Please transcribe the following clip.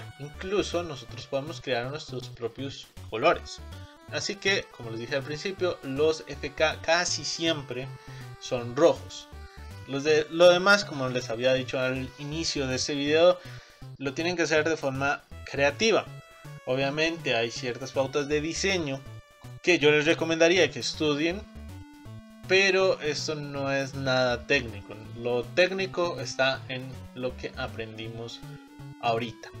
Incluso nosotros podemos crear nuestros propios colores. Así que, como les dije al principio, los FK casi siempre son rojos. Lo demás, como les había dicho al inicio de este video, lo tienen que hacer de forma creativa. Obviamente hay ciertas pautas de diseño que yo les recomendaría que estudien, pero esto no es nada técnico. Lo técnico está en lo que aprendimos ahorita.